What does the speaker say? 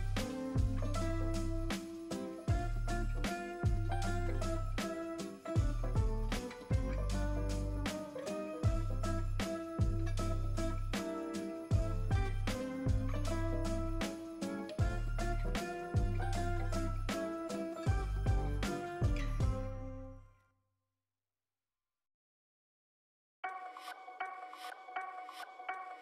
(no speech)